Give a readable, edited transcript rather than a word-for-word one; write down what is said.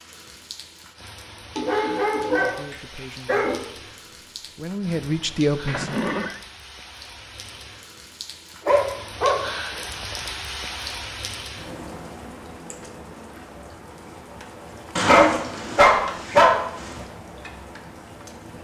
When we had reached the open sea,